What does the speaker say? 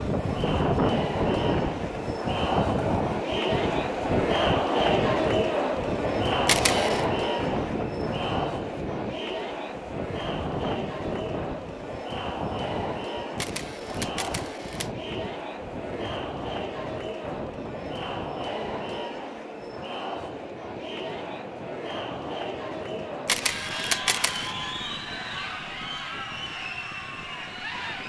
(no speech)